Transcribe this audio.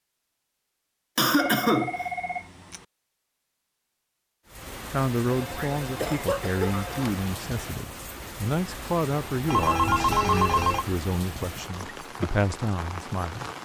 Found the road thronged with people carrying food and necessities. A nice clod upper you are, he said to his own reflection, and passed on, smiling.